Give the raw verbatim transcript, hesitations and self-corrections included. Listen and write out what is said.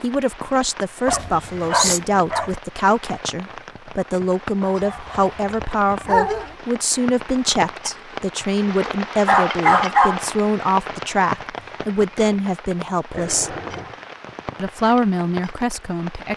He would have crushed the first buffaloes, no doubt, with the cow catcher. But the locomotive, however powerful, would soon have been checked. The train would inevitably have been thrown off the track and would then have been helpless. At a flour mill near Crestcombe to